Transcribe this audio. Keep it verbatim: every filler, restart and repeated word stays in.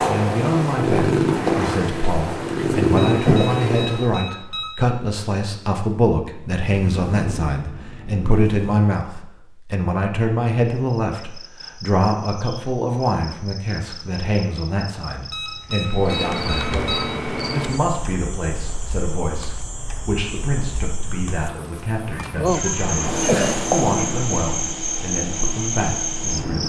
And beyond my back, he said, Paul. And when I turned my head to the right, cut a slice off the bullock that hangs on that side, and put it in my mouth. And when I turn my head to the left, draw a cupful of wine from the cask that hangs on that side, and pour it down my throat. This must be the place, said a voice, which the prince took to be that of the captain, that was the giant, who washed them well, and then put them back in the prison.